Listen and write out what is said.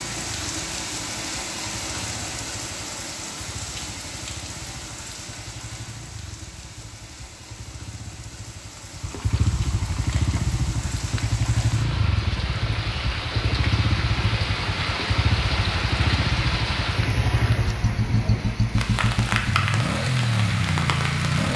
(no speech)